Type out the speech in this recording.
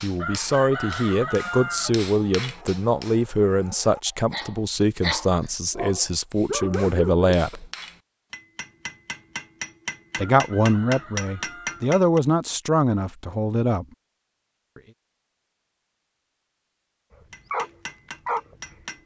You will be sorry to hear that good Sir William did not leave her in such comfortable circumstances as his fortune would have allowed. They got one red ray. The other was not strong enough to hold it up.